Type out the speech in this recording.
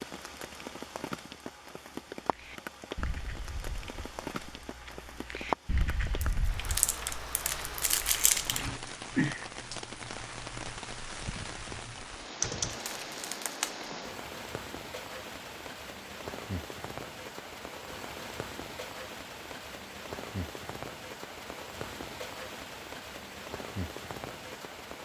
(no speech)